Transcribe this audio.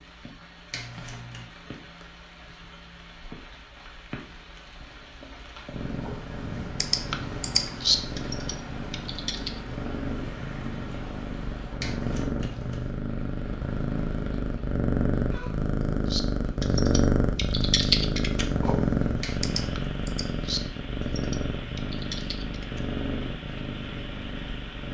(no speech)